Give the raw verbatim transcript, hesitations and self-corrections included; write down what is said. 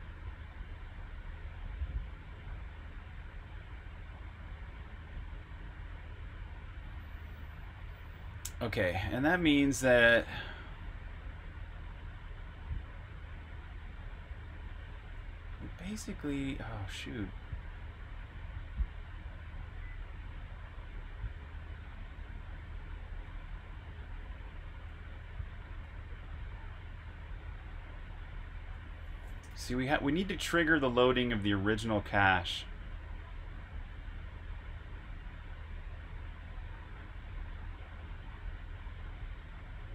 Okay, and that means that basically, oh shoot. See, we have we need to trigger the loading of the original cache.